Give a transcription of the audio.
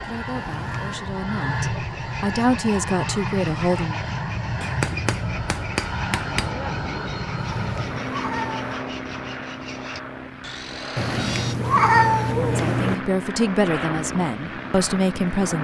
Should I go back, or should I not? I doubt he has got too great a hold on me. I think we bear fatigue better than us men, supposed to make him present.